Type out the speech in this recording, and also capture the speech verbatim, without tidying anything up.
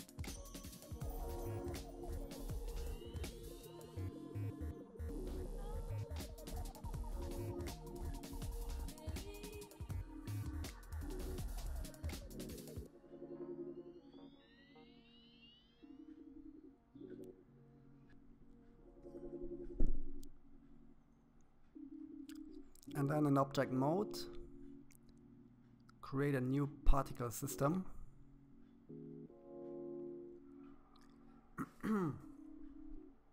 And then in object mode, create a new particle system.